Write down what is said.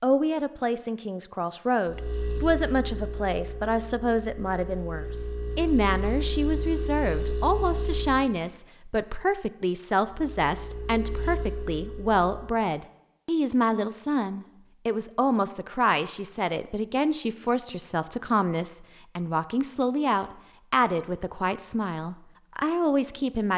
Oh, we had a place in King's Cross Road. It wasn't much of a place, but I suppose it might have been worse. In manners she was reserved, almost to shyness, but perfectly self-possessed and perfectly well-bred. "He is my little son." It was almost a cry as she said it, but again she forced herself to calmness, and walking slowly out, added with a quiet smile, "I always keep him